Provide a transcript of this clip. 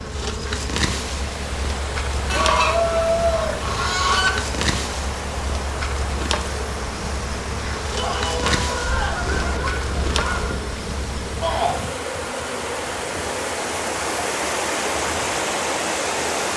(no speech)